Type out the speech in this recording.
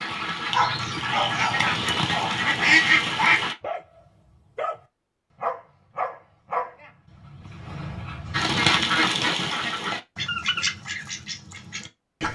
(no speech)